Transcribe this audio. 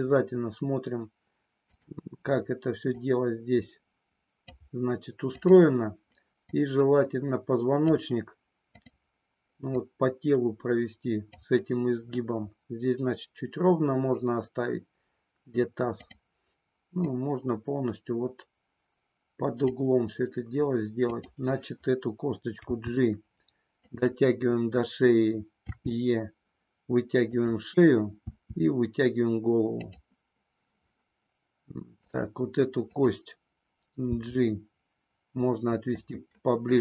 Обязательно смотрим, как это все дело здесь, значит, устроено. И желательно позвоночник вот по телу провести с этим изгибом. Здесь, значит, чуть ровно можно оставить, где таз. Ну, можно полностью вот под углом все это дело сделать. Значит, эту косточку G дотягиваем до шеи, Е, вытягиваем шею и вытягиваем голову. Так, вот эту кость G можно отвести поближе.